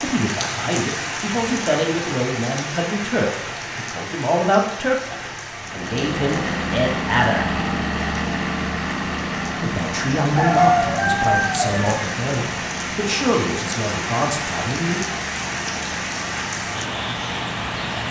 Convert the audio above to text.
reasoning behind it. Before he fell in with an old man cutting turf, he told him all about the turf fire, and gave him a dead adder. That tree I know not, it was planted so long ago, but surely it is not in God's garden.